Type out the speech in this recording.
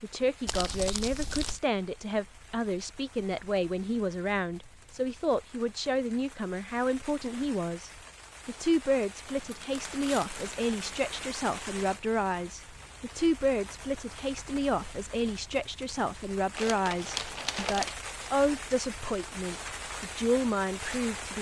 The turkey gobbler never could stand it to have others speak in that way when he was around, so he thought he would show the newcomer how important he was. The two birds flitted hastily off as Ellie stretched herself and rubbed her eyes. But oh, disappointment! The jewel mine proved to be